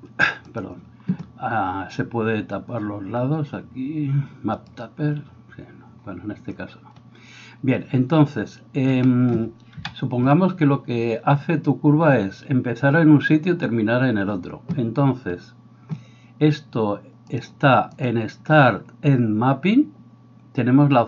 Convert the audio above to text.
perdón, se puede tapar los lados aquí, map tapper, sí, no, bueno, en este caso no. Bien, entonces, supongamos que lo que hace tu curva es empezar en un sitio y terminar en el otro. Entonces, esto está en Start End Mapping, tenemos la